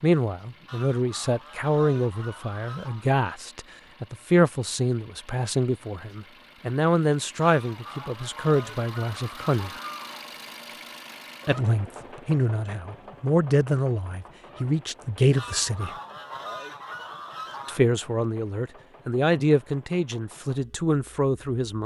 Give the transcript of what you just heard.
Meanwhile, the notary sat cowering over the fire, aghast at the fearful scene that was passing before him, and now and then striving to keep up his courage by a glass of cognac. At length, he knew not how, more dead than alive, he reached the gate of the city. His fears were on the alert, and the idea of contagion flitted to and fro through his mind.